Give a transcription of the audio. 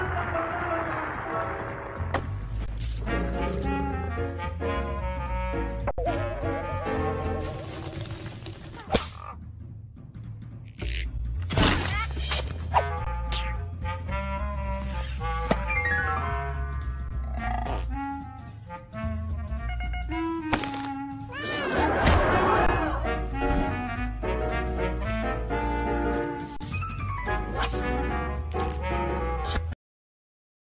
(no speech)